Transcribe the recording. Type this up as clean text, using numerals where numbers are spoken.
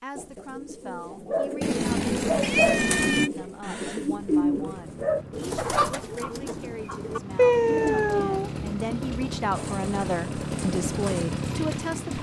As the crumbs fell, he reached out his hand and picked them up one by one. Each bit was gravely carried to his mouth and tucked in, and then he reached out for another and displayed to attest the